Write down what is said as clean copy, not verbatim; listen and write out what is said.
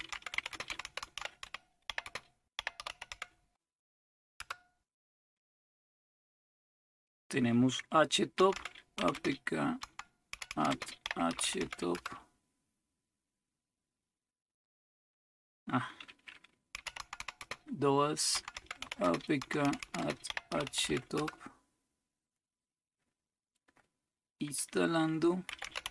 Tenemos htop, apk htop. Dos apk htop. Instalando